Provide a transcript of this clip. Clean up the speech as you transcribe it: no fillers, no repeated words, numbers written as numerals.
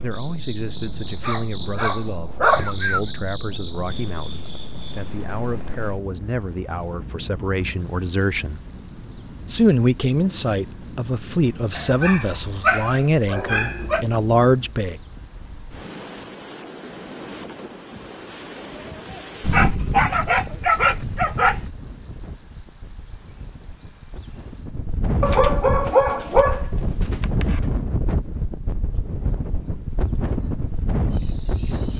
There always existed such a feeling of brotherly love among the old trappers of the Rocky Mountains that the hour of peril was never the hour for separation or desertion. Soon we came in sight of a fleet of 7 vessels lying at anchor in a large bay.